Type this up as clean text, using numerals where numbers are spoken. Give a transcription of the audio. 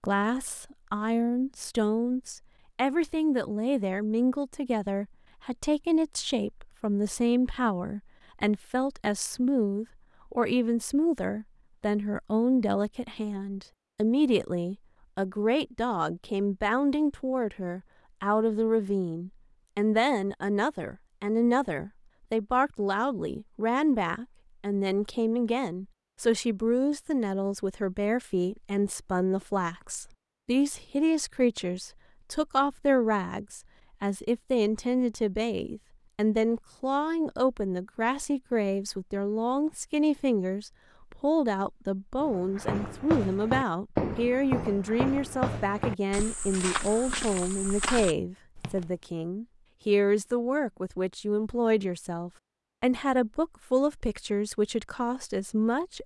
Glass, iron, stones, everything that lay there mingled together had taken its shape from the same power and felt as smooth, or even smoother, than her own delicate hand. Immediately, a great dog came bounding toward her out of the ravine, and then another and another. They barked loudly, ran back, and then came again. So she bruised the nettles with her bare feet and spun the flax. These hideous creatures took off their rags as if they intended to bathe, and then clawing open the grassy graves with their long skinny fingers, pulled out the bones and threw them about. "Here you can dream yourself back again in the old home in the cave," said the king. "Here is the work with which you employed yourself," and had a book full of pictures which had cost as much